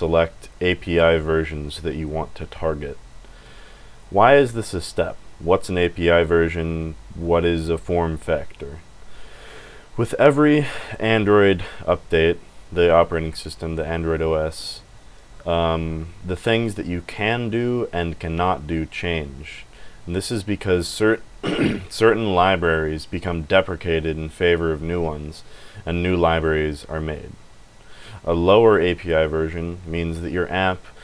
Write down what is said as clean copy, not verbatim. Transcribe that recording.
select API versions that you want to target. Why is this a step? What's an API version? What is a form factor? With every Android update, the operating system, the Android OS, the things that you can do and cannot do change. And this is because certain libraries become deprecated in favor of new ones, and new libraries are made. A lower API version means that your app